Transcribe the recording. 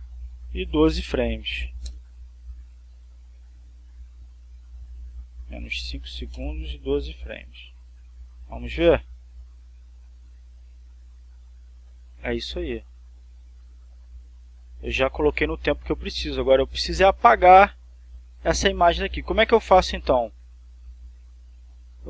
e 12 frames. Menos 5 segundos e 12 frames. Vamos ver? É isso aí. Eu já coloquei no tempo que eu preciso. Agora eu preciso apagar essa imagem aqui. Como é que eu faço então?